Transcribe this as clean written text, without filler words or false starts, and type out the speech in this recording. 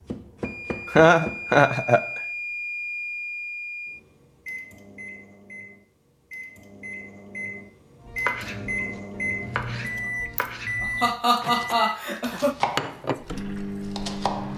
(no speech)